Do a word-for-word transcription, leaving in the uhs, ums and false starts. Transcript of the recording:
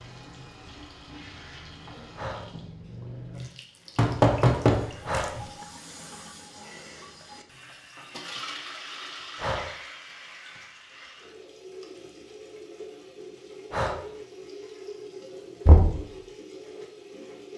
(no speech)